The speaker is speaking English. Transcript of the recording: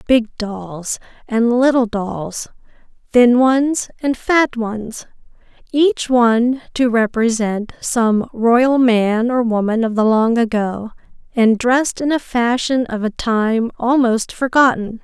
big dolls and little dolls, thin ones and fat ones, each one to represent some royal man or woman of the long ago, and dressed in a fashion of a time almost forgotten.